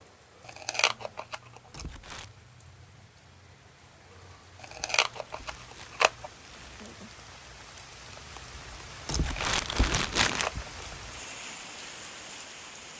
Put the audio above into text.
(no speech)